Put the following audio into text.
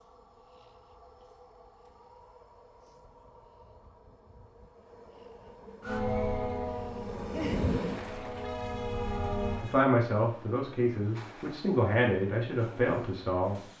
I find myself, in those cases, which single-handed I should have failed to solve,